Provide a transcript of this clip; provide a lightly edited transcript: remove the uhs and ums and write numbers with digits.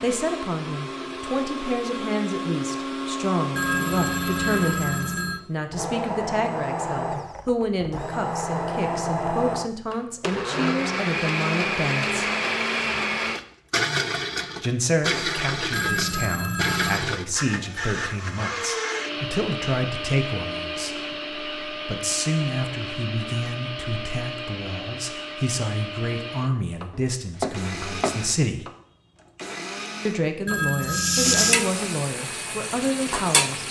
They set upon him 20 pairs of hands at least, strong, rough, determined hands, not to speak of the Tagrag's help, who went in with cuffs and kicks and pokes and taunts and cheers at a demonic dance. Genseric captured this town after a siege of 13 months. Attila tried to take Orleans, but soon after he began to attack the walls, he saw a great army at a distance coming towards the city. The Drake and the lawyer, for the other was a lawyer, were utterly powerless